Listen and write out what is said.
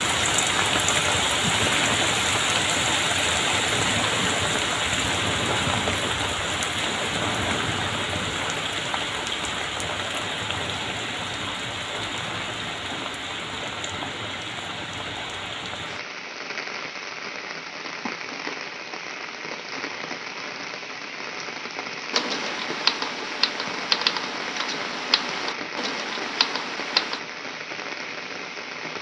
(no speech)